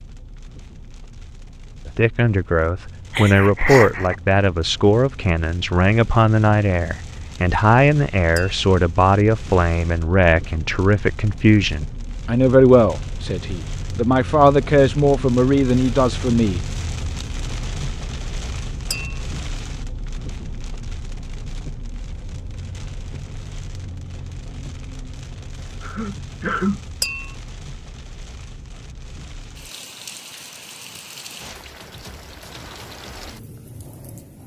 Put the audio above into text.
thick undergrowth, when a report like that of a score of cannons rang upon the night air, and high in the air soared a body of flame and wreck in terrific confusion. "I know very well," said he, "that my father cares more for Marie than he does for me.